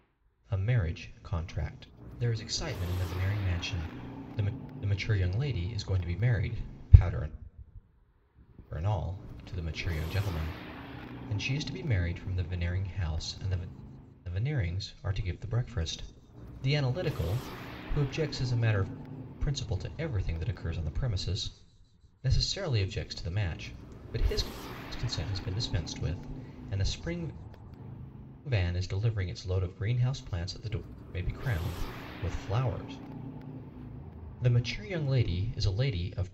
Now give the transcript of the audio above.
A marriage contract. There is excitement in the Veneering mansion. The mature young lady is going to be married, powder and all, to the mature young gentleman. And she is to be married from the Veneering house, and the Veneerings are to give the breakfast. The analytical, who objects as a matter of principle to everything that occurs on the premises, necessarily objects to the match, but his consent has been dispensed with, and the spring van is delivering its load of greenhouse plants at the door may be crowned with flowers. The mature young lady is a lady of